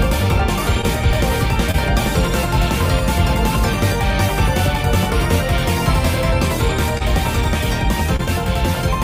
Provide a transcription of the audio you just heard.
(no speech)